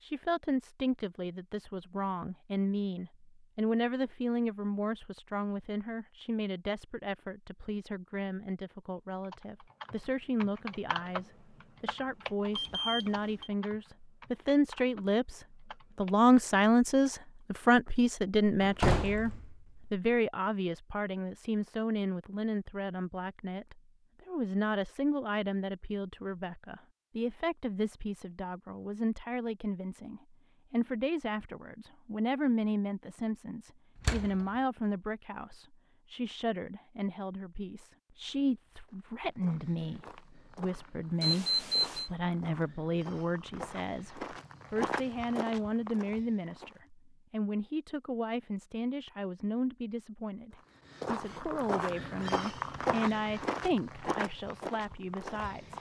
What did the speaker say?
She felt instinctively that this was wrong and mean, and whenever the feeling of remorse was strong within her, she made a desperate effort to please her grim and difficult relative. The searching look of the eyes, the sharp voice, the hard knotty fingers, the thin straight lips, the long silences, the front piece that didn't match her hair, the very obvious parting that seemed sewn in with linen thread on black net. There was not a single item that appealed to Rebecca. The effect of this piece of doggerel was entirely convincing, and for days afterwards, whenever Minnie meant the Simpsons, even a mile from the brick house, she shuddered and held her peace. "She threatened me," whispered Minnie, "but I never believe a word she says. First Ann and I wanted to marry the minister, and when he took a wife in Standish, I was known to be disappointed. He's a quarrel away from me, and I think I shall slap you besides.